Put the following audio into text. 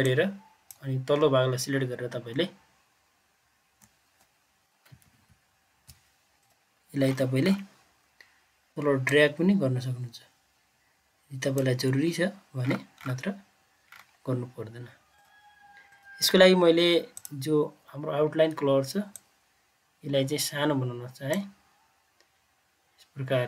गरेर अनि तल्लो भागलाई सिलेक्ट गरेर तपाईले यसलाई तपाईले तल ड्र्याग पनि गर्न सक्नुहुन्छ। यदि तपाईलाई जरुरी छ भने नत्र गर्नु पर्दैन। यसको लागि मैले जो हाम्रो आउटलाइन कलर छ यसलाई चाहिँ सानो बनाउन चाहे। यस प्रकार